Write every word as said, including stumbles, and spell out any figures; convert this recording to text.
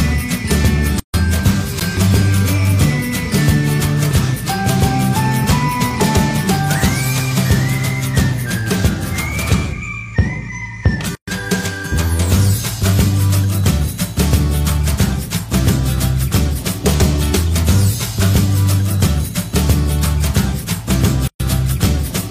(no speech)